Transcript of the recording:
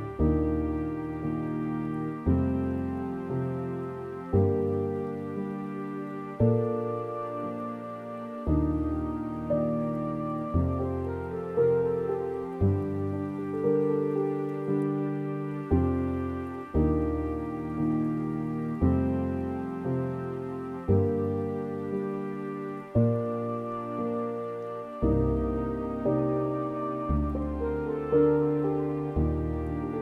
(no speech)